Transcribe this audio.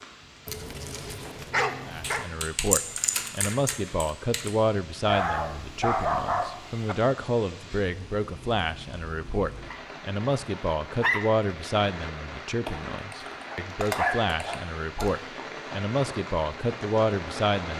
And a report. And a musket ball cut the water beside them with a chirping noise. From the dark hull of the brig broke a flash and a report. And a musket ball cut the water beside them with a chirping noise. Broke a flash and a report. And a musket ball cut the water beside them